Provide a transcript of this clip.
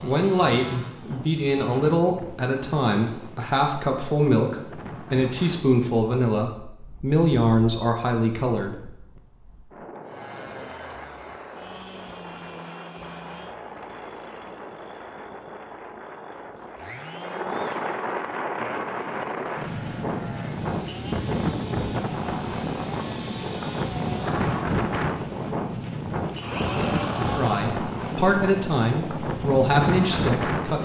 When light, beat in a little at a time a half cupful milk and a teaspoonful vanilla. Mill yarns are highly colored. Fry. Part at a time, roll half an inch thick, cut